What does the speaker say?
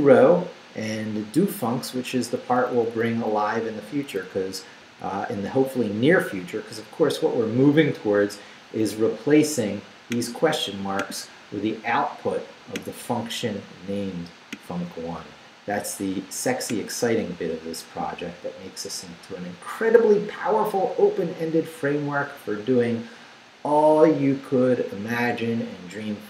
row and do funcs, which is the part we'll bring alive in the future, because in the hopefully near future, because of course what we're moving towards is replacing these question marks with the output of the function named func1. That's the sexy, exciting bit of this project that makes us into an incredibly powerful, open-ended framework for doing all you could imagine and dream